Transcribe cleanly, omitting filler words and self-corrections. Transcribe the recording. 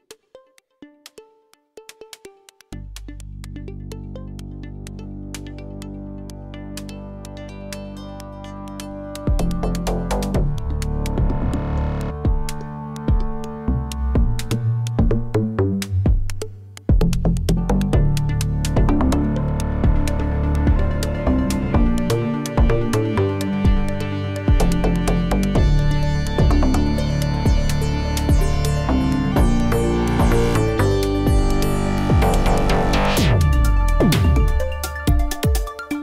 (no speech)